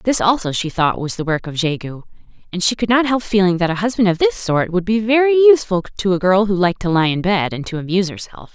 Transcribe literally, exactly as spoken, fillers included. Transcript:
This also, she thought, was the work of Jegu, and she could not help feeling that a husband of this sort would be very useful to a girl who liked to lie in bed and to amuse herself.